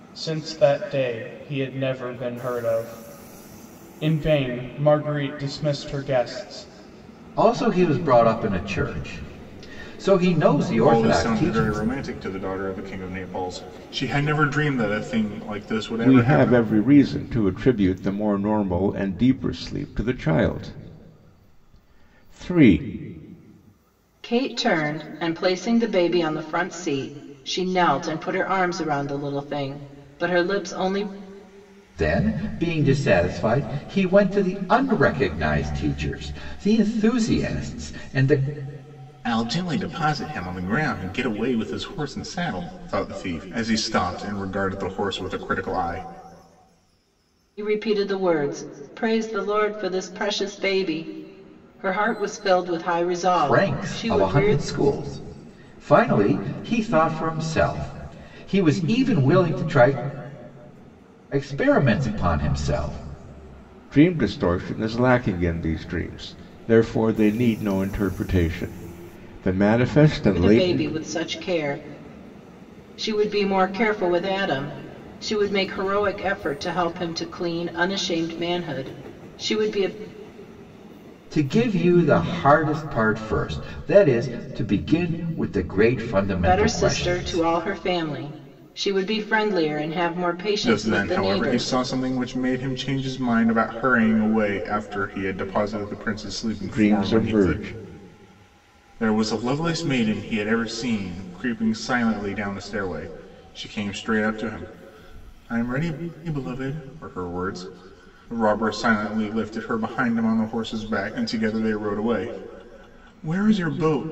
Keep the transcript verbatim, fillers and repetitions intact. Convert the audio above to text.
Since that day he had never been heard of. In vain Marguerite dismissed her guests. Also, he was brought up in a church, so he knows the Orthodox teachings. All this sounded very romantic to the daughter of the King of Naples. She had never dreamed that a thing like this would ever happen. We have every reason to attribute the more normal and deeper sleep to the child. Three. Kate turned, and placing the baby on the front seat, she knelt and put her arms around the little thing, but her lips only... Then, being dissatisfied, he went to the unrecognized teachers, the enthusiasts, and the... I'll gently deposit him on the ground and get away with his horse and saddle, thought the thief, as he stopped and regarded the horse with a critical eye. He repeated the words, "Praise the Lord for this precious baby." Her heart was filled with high resolve. Francs she of a hundred schools. Finally, he thought for himself. He was even willing to try experiments upon himself. Dream distortion is lacking in these dreams. Therefore, they need no interpretation. The manifest and latent... the baby with such care. She would be more careful with Adam. She would make heroic effort to help him to clean, unashamed manhood. She would be a... To give you the hardest part first, that is, to begin with the great fundamental better sister questions. To all her family. She would be friendlier and have more patience with the neighbors. Just then, however, he saw something which made him change his mind about hurrying away after he had deposited the prince's sleeping dreams emerged. There was the loveliest maiden he had ever seen, creeping silently down the stairway. She came straight up to him. "I am ready, beloved," were her words. The robber silently lifted her behind him on the horse's back, and together they rode away. "Where is your boat?"